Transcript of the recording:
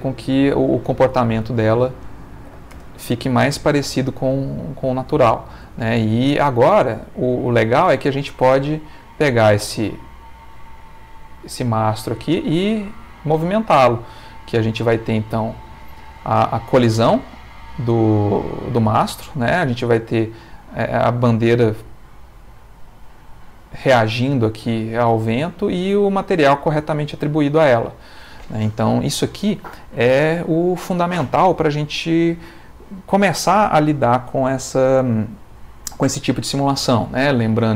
com que o comportamento dela fique mais parecido com o natural, né? E agora, o legal é que a gente pode pegar esse mastro aqui e movimentá-lo, que a gente vai ter então a colisão do mastro, né? A gente vai ter a bandeira reagindo aqui ao vento e o material corretamente atribuído a ela. Então isso aqui é o fundamental para a gente começar a lidar com esse tipo de simulação, né? Lembrando